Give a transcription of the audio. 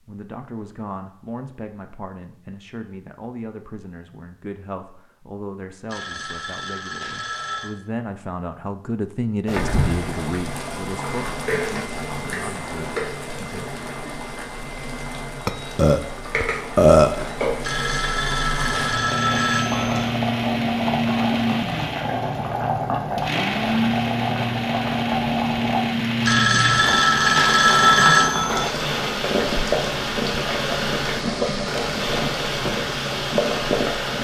When the doctor was gone, Lawrence begged my pardon and assured me that all the other prisoners were in good health, although their cells were swept out regularly. It was then I found out how good a thing it is to be able to read. For those